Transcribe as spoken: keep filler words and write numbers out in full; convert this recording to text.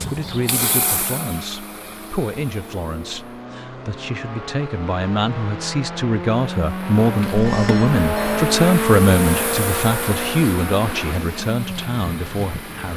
Could it really be good for Florence? Poor injured Florence. That she should be taken by a man who had ceased to regard her more than all other women. Return for a moment to the fact that Hugh and Archie had returned to town before Harry